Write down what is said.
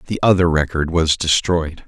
The other record was destroyed.